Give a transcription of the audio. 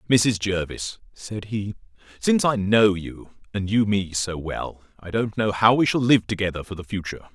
"Mrs. Jervis," said he, "since I know you, and you me so well, I don't know how we shall live together for the future.